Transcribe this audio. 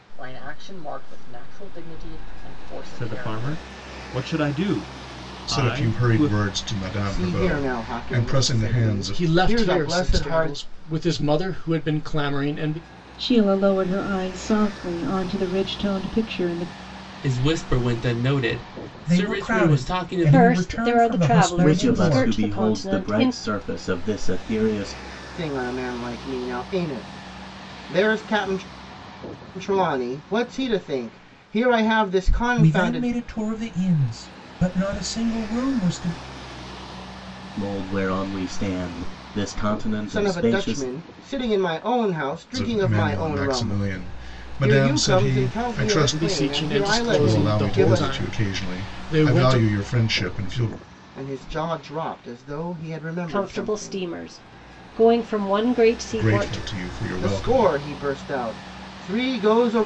by an action marked with natural dignity and force. Said the farmer. What should I do? Said a few hurried words to Madame Ravoux, and pressing the hands of... He left here, blessed heart, with his mother, who had been clamoring, and... Sheila lowered her eyes softly onto the rich-toned picture in the... His whisper went unnoted. Sir Richmond was talking to First, there are the travelers Which of us who beholds the bright surface of this ethereal... Thing on a man like me now, ain't it? There's Captain Trelawney. What's he to think? Here I have this confounded... We then made a tour of the inns, but not a single room was to... Mold whereon we stand, this continent Son of a Dutchman, sitting in my own house, drinking of my own rum. Madame, said he, I trust beseeching and will allow me to visit you occasionally. I value your friendship and feel... And his jaw dropped as though he had remembered comfortable something. Steamers, going from one great seaport to you for your welcome. The score, he burst out. 3 goes over...